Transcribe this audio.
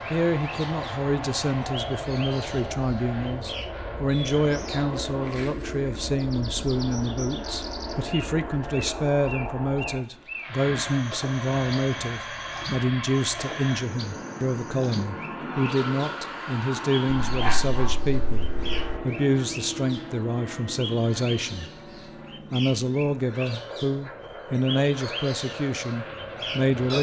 Here he could not hurry dissenters before military tribunals, or enjoy at council the luxury of seeing them swoon in the boots, but he frequently spared and promoted those whom some vile motive had induced to injure him or the colony. He did not, in his dealings with a savage people, abuse the strength derived from civilization, and as a lawgiver who, in an age of persecution, made religion